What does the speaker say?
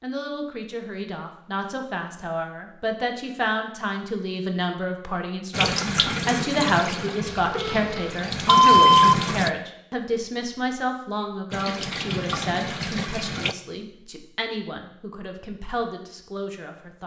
and the little creature hurried off. Not so fast, however, but that she found time to leave a number of parting instructions as to the house to the Scotch caretaker on her way to the carriage. "I have dismissed myself long ago," she would have said tempestuously to any one who could have compelled the disclosure of her thoughts.